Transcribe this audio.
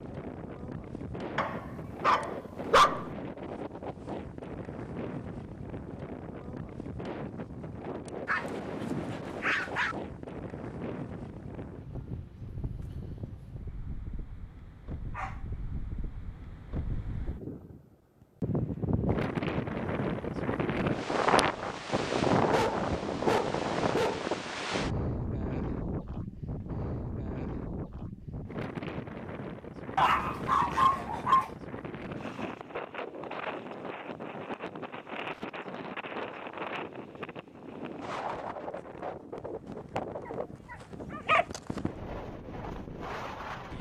(no speech)